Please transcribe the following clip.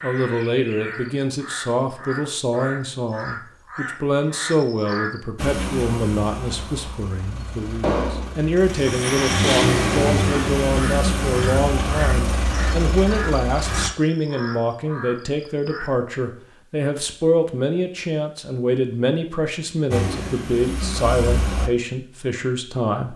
A little later it begins its soft little sawing song, which blends so well with the perpetual monotonous whispering of the weeds. An irritating little flock of falls would go on thus for a long time, and when at last, screaming and mocking, they take their departure, they have spoilt many a chance and waited many precious minutes of the big, silent, patient fisher's time.